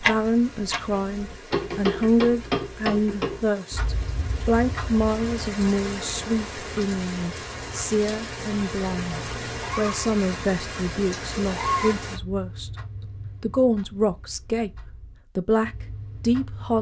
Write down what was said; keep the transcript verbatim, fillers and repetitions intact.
barren as crime, and hungered and thirst. Blank miles of moor sweep inland, sere and blind, where summer's best rebukes not winter's worst. The gaunt rocks gape, the black, deep hollow